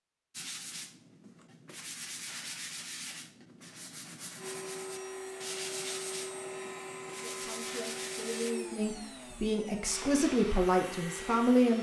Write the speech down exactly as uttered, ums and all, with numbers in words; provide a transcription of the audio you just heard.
Being exquisitely polite to his family and